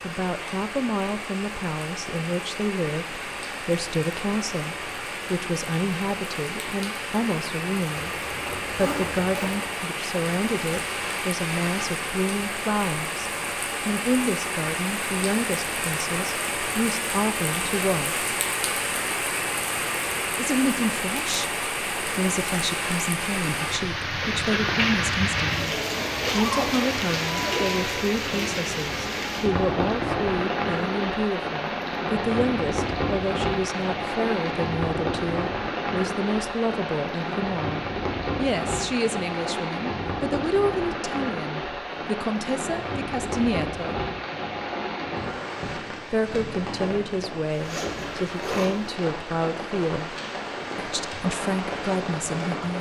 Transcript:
About half a mile from the palace in which they lived, there stood a castle, which was uninhabited and almost a ruin, but the garden which surrounded it was a mass of blooming flowers, and in this garden the youngest princess used often to walk. Is there anything fresh? There was a flash of crimson hair in her cheek, which faded almost instantly. Once upon a time there were 3 princesses, who were all 3 young and beautiful, but the youngest, although she was not fairer than the other 2, was the most lovable of them all. Yes, she is an Englishwoman, but the widow of an Italian, the Contessa di Castagneto. Ferko continued his way till he came to a plowed field. And frank gladness in her eyes.